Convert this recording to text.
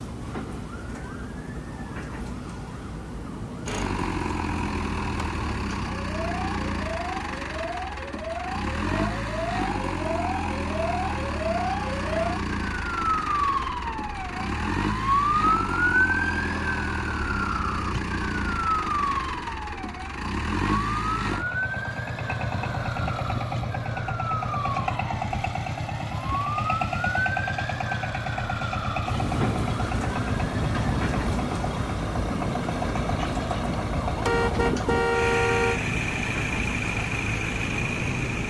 (no speech)